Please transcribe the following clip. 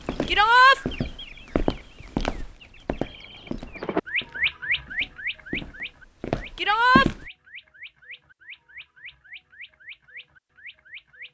Get off! Get off!